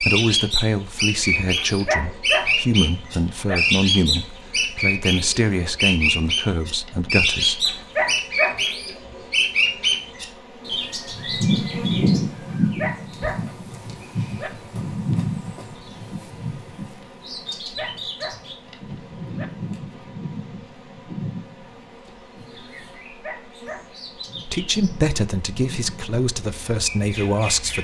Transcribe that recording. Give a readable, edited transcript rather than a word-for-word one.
and always the pale, fleecy-haired children, human and furred non-human, played their mysterious games on the curbs and gutters. Teach him better than to give his clothes to the first knave who asks for